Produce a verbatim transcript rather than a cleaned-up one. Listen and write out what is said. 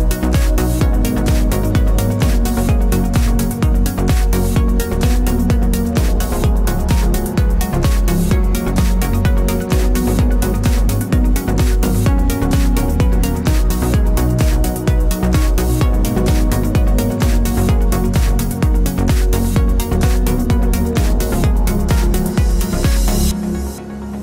(no speech)